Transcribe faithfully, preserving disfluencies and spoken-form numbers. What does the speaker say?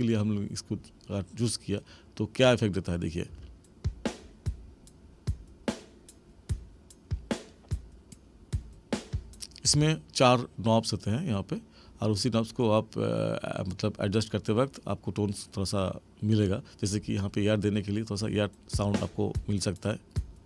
के लिए हम लोग इसको चूज़ किया तो क्या इफेक्ट देता है देखिए। इसमें चार नॉब्स होते हैं यहाँ पे और उसी नॉब्स को आप आ, मतलब एडजस्ट करते वक्त आपको टोन थोड़ा सा मिलेगा। जैसे कि यहाँ पे एयर देने के लिए थोड़ा सा एयर साउंड आपको मिल सकता है।